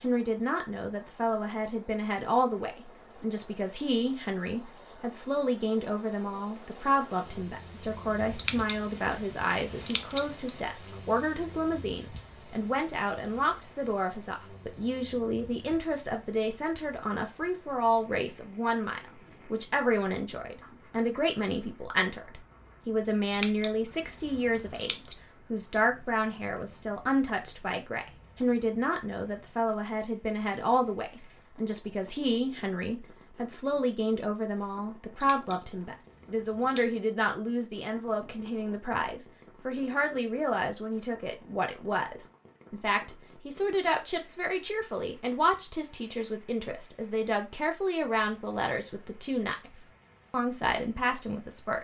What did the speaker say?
Henry did not know that the fellow ahead had been ahead all the way, and just because he, Henry, had slowly gained over them all, the crowd loved him best. Mr. Cordyce smiled about his eyes as he closed his desk, ordered his limousine, and went out and locked the door of his office. But usually the interest of the day centered on a free-for-all race of 1 mile, which everyone enjoyed, and a great many people entered. He was a man nearly 60 years of age, whose dark brown hair was still untouched by gray. Henry did not know that the fellow ahead had been ahead all the way, and just because he, Henry, had slowly gained over them all, the crowd loved him best. It is a wonder he did not lose the envelope containing the prize, for he hardly realized when he took it what it was. In fact, he sorted out chips very cheerfully and watched his teachers with interest as they dug carefully around the letters with the 2 knives. Alongside and passed him with a spurt.